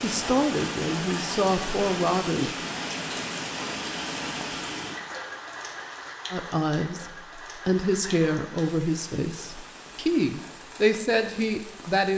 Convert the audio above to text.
He started and he saw 4 robins eyes and his hair over his face. Key. They said that